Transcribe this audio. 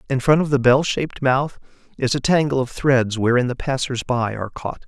In front of the bell-shaped mouth is a tangle of threads wherein the passers-by are caught.